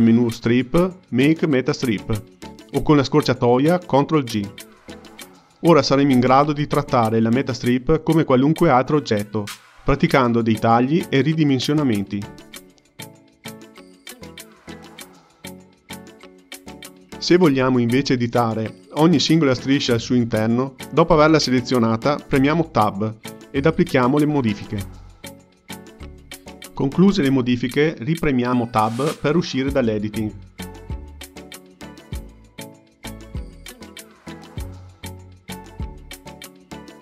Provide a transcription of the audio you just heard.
menu strip, make meta strip o con la scorciatoia CTRL G. Ora saremo in grado di trattare la meta strip come qualunque altro oggetto, praticando dei tagli e ridimensionamenti. Se vogliamo invece editare ogni singola striscia al suo interno, dopo averla selezionata premiamo Tab ed applichiamo le modifiche. Concluse le modifiche, ripremiamo Tab per uscire dall'editing.